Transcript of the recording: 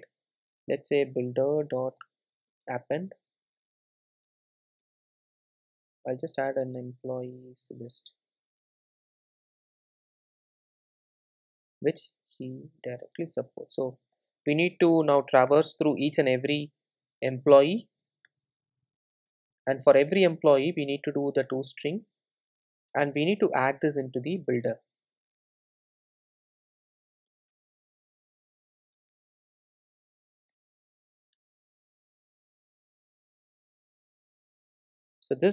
let's say builder.append. I'll just add an employees list which he directly supports. So we need to now traverse through each and every employee, and for every employee we need to do the toString, and we need to add this into the builder. So this